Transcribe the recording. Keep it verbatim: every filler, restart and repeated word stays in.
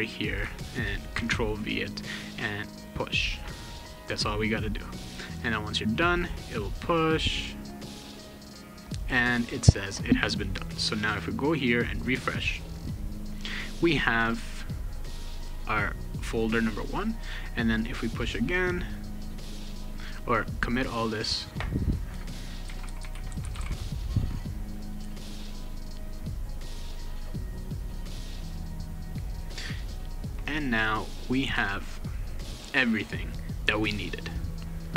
here and control V it and push. That's all we gotta do. And then once you're done, it will push and it says it has been done. So now if we go here and refresh, we have our folder number one, and then if we push again or commit all this, and now we have everything that we needed.